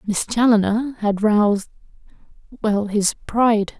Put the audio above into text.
Miss Challoner had roused, well, his pride